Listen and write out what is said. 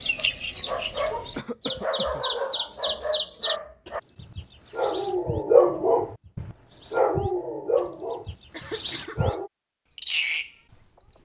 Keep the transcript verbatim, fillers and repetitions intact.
(no speech)